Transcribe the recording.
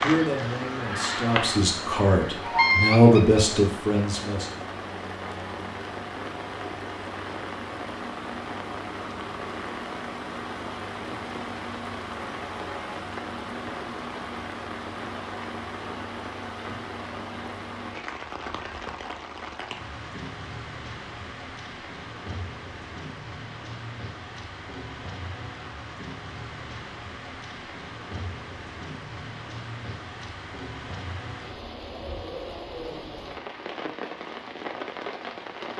Here the hangman stops his cart. Now the best of friends must.